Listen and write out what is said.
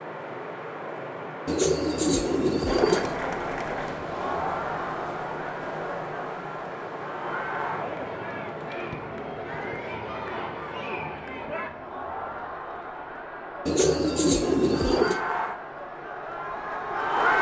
(no speech)